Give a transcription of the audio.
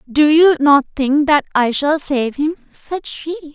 "Do you not think that I shall save him?" said she.